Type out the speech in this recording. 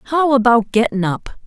How about getting up?